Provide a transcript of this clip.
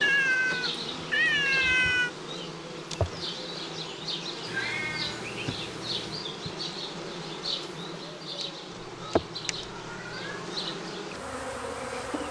(no speech)